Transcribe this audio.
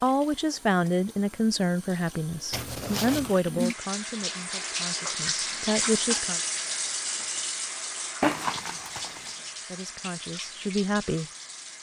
all which is founded in a concern for happiness, an unavoidable concomitant of consciousness, that which is conscious should be happy.